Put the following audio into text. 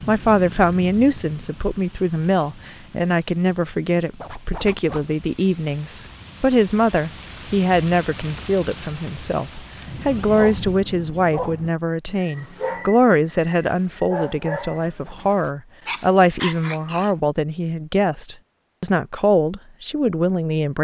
My father found me a nuisance and put me through the mill, and I can never forget it, particularly the evenings. But his mother, he had never concealed it from himself, had glories to which his wife would never attain, glories that had unfolded against a life of horror, a life even more horrible than he had guessed. She was not cold. She would willingly embrace